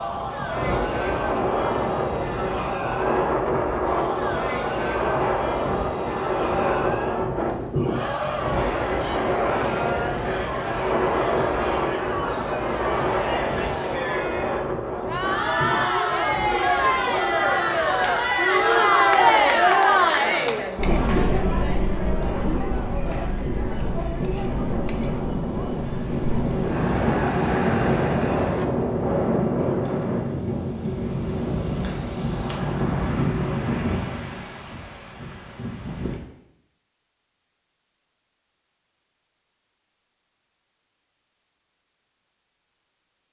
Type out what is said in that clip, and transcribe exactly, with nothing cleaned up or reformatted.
(no speech)